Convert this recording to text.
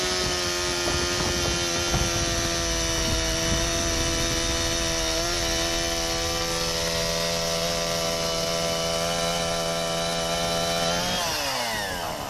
(no speech)